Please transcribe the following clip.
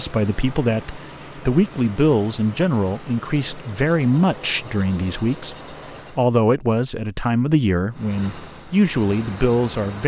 by the people that the weekly bills in general increased very much during these weeks, although it was at a time of the year when usually the bills are